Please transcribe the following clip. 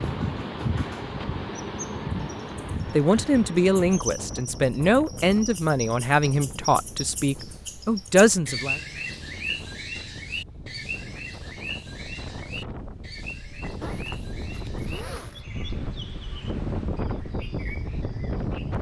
They wanted him to be a linguist and spent no end of money on having him taught to speak, dozens of languages.